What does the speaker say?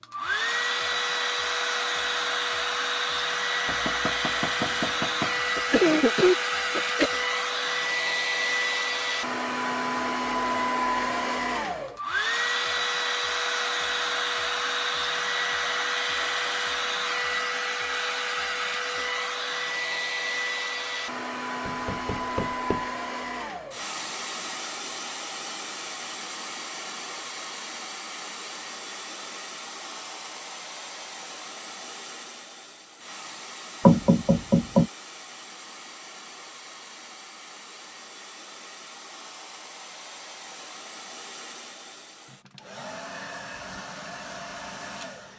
(no speech)